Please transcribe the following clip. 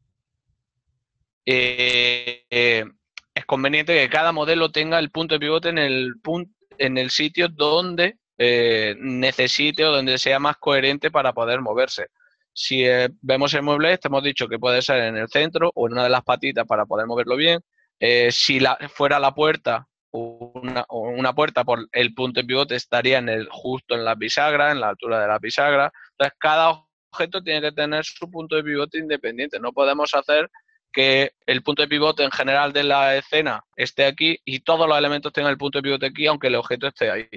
es conveniente que cada modelo tenga el punto de pivote en el sitio donde necesite o donde sea más coherente para poder moverse. Si vemos el mueble este, hemos dicho que puede ser en el centro o en una de las patitas para poder moverlo bien. Si fuera la puerta o una puerta, por el punto de pivote estaría justo en la bisagra, en la altura de la bisagra. Entonces, cada objeto tiene que tener su punto de pivote independiente. No podemos hacer que el punto de pivote en general de la escena esté aquí y todos los elementos tengan el punto de pivote aquí, aunque el objeto esté ahí.